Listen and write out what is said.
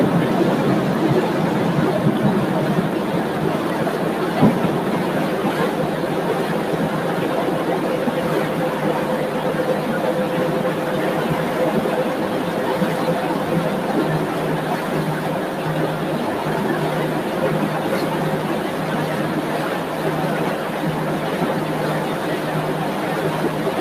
(no speech)